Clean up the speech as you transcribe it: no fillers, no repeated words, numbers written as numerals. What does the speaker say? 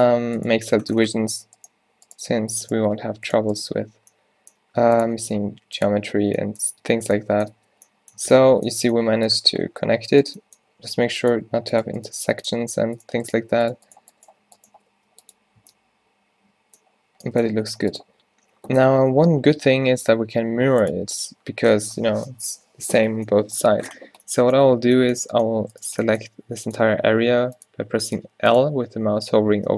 make subdivisions, since we won't have troubles with missing geometry and things like that. So you see we managed to connect it. Just make sure not to have intersections and things like that. But it looks good. Now one good thing is that we can mirror it, because you know it's the same on both sides. So what I will do is I will select this entire area by pressing L with the mouse hovering over